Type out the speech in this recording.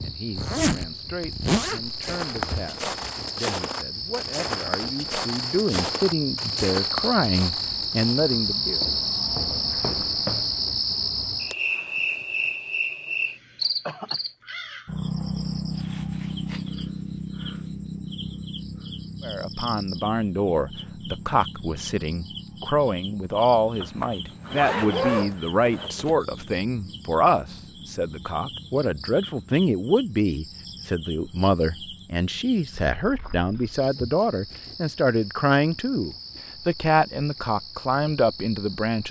And he ran straight and turned the tap. Then he said, "Whatever are you two doing, sitting there crying and letting the beer?" Upon the barn door the cock was sitting, crowing with all his might. "That would be the right sort of thing for us," said the cock. "What a dreadful thing it would be," said the mother, and she sat her down beside the daughter and started crying too. The cat and the cock climbed up into the branches